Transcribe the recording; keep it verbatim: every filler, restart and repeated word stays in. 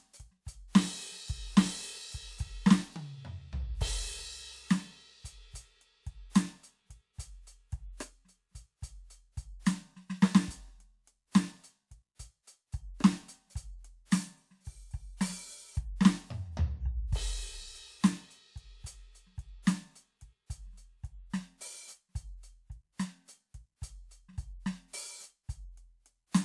(no speech)